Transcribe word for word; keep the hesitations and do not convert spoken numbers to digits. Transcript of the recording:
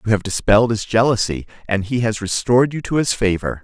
You have dispelled his jealousy, and he has restored you to his favor.